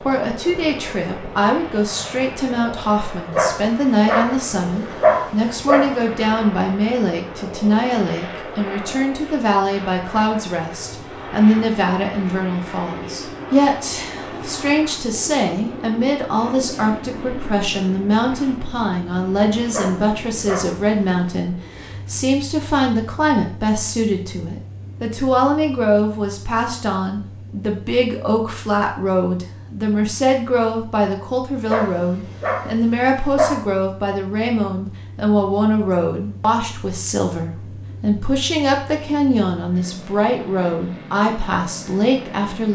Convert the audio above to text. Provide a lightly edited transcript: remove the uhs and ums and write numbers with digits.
For a 2-day trip, I would go straight to Mount Hoffman, spend the night on the summit, next morning go down by May Lake to Tenaya Lake, and return to the valley by Clouds Rest and the Nevada and Vernal Falls. Yet, strange to say, amid all this Arctic repression, the mountain pine on ledges and buttresses of Red Mountain seems to find the climate best suited to it. The Tuolumne Grove was passed on the Big Oak Flat Road, the Merced Grove by the Coulterville Road, and the Mariposa Grove by the Raymond and Wawona Road, washed with silver. And pushing up the cañon on this bright road, I passed lake after